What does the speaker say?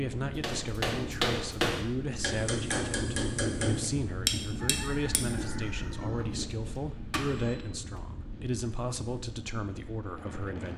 We have not yet discovered any trace of the rude, savage Egypt. We have seen her in her very earliest manifestations, already skillful, erudite, and strong. It is impossible to determine the order of her invention.